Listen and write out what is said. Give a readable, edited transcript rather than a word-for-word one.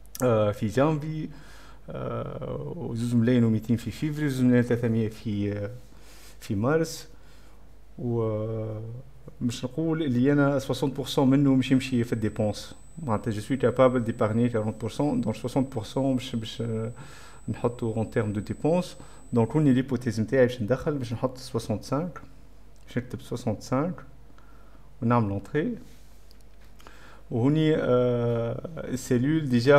في جانفي، و2,200,000 في فيفري، و2,300 في مارس. ومش نقول اللي انا 60% منه مش يمشي في الديبونس، معناتها جو سوي كابابل ديبارني 40%، دونك 60% باش نحطو اون تيرم دو ديبونس. دونك هوني ليبوتيز نتاعي باش ندخل، باش نحط 65، باش نكتب 65 ونعمل لونطري. وهوني السيلول ديجا